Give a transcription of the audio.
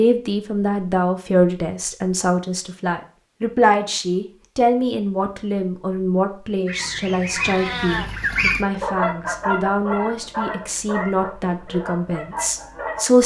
saved thee from that thou fearedest and soughtest to fly. Replied she, Tell me in what limb or in what place shall I strike thee with my fangs, for thou knowest we exceed not that recompense. So